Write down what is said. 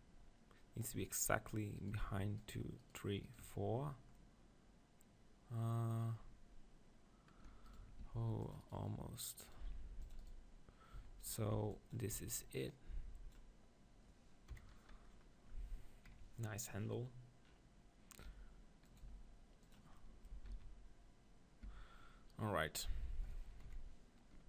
needs to be exactly behind 2, 3, 4. Oh, almost. So this is it. Nice handle. All right.